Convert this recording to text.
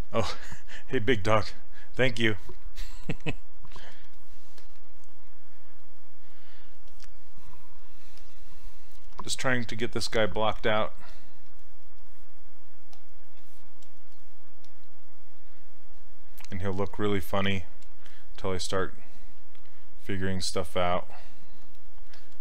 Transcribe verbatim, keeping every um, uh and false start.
Oh, hey big dog, thank you. Just trying to get this guy blocked out. And he'll look really funny until I start figuring stuff out.